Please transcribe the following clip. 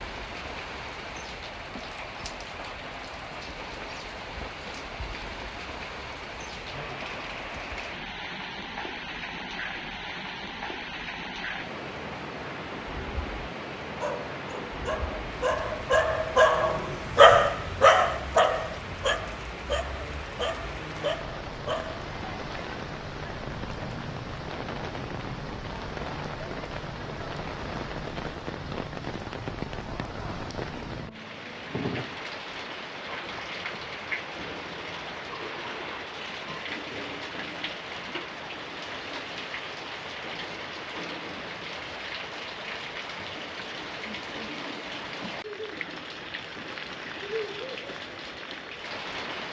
(no speech)